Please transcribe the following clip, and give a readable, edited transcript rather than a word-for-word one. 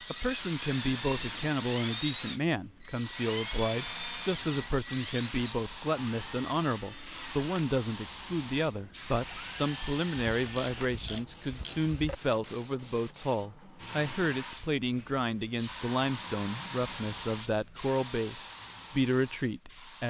A person can be both a cannibal and a decent man, Conseil replied, just as a person can be both gluttonous and honorable. The one doesn't exclude the other. But some preliminary vibrations could soon be felt over the boat's hull. I heard its plating grind against the limestone roughness of that coral base, beat a retreat,